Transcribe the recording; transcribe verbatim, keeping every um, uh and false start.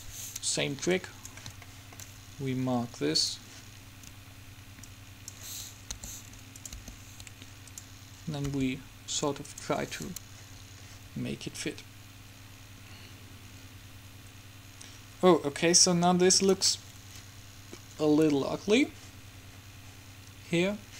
Same trick. We mark this. And then we sort of try to make it fit. Oh, okay, so now this looks a little ugly here,